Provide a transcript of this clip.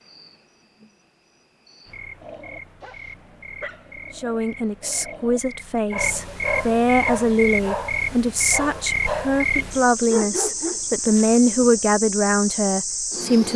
Showing an exquisite face, fair as a lily, and of such perfect loveliness that the men who were gathered round her seemed to